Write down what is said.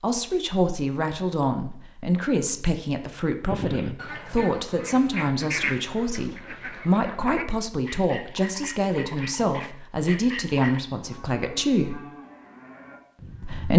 Osterbridge Hawsey rattled on, and Chris, pecking at the fruit proffered him, thought that sometimes Osterbridge Hawsey might quite possibly talk just as gaily to himself as he did to the unresponsive Claggett Chew.